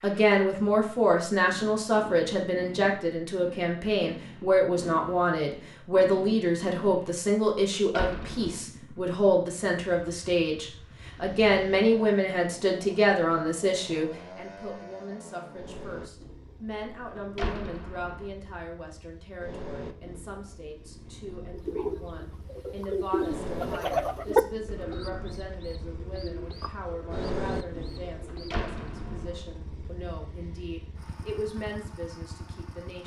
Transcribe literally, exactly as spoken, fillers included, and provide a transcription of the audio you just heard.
Again, with more force, national suffrage had been injected into a campaign where it was not wanted, where the leaders had hoped the single issue of peace would hold the center of the stage. Again, many women had stood together on this issue and put women's suffrage first. Men outnumber women throughout the entire Western Territory, in some states two and three to one. In Nevada, still higher. This visit of the representatives of women with power marked rather an advance in the president's position. No, indeed. It was men's business to keep the nation